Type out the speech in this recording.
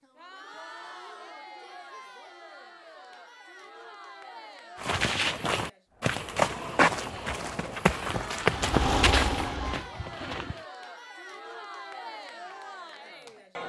(no speech)